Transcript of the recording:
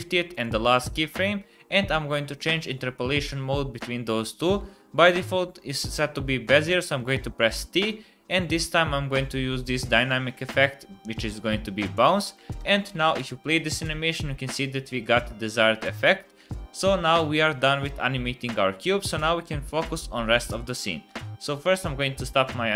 50th and the last keyframe, and I'm going to change interpolation mode between those two. By default is set to be Bezier, so I'm going to press T, and this time I'm going to use this dynamic effect, which is going to be bounce. And now if you play this animation, you can see that we got the desired effect. So now we are done with animating our cube, so now we can focus on rest of the scene. So first I'm going to stop my